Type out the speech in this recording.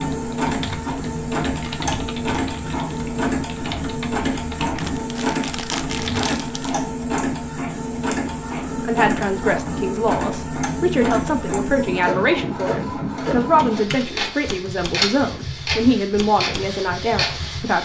and had transgressed the king's laws. Richard held something approaching admiration for him, because Robin's adventures greatly resembled his own, when he had been wandering as a knight errant, without